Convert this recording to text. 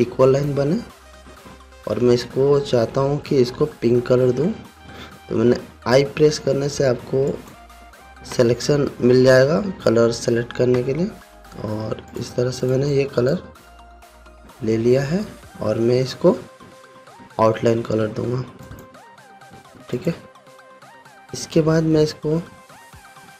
Equal line बने और मैं इसको चाहता हूँ कि इसको पिंक कलर दूँ। तो मैंने आई प्रेस करने से आपको सिलेक्शन मिल जाएगा कलर सेलेक्ट करने के लिए, और इस तरह से मैंने ये कलर ले लिया है और मैं इसको आउटलाइन कलर दूंगा। ठीक है, इसके बाद मैं इसको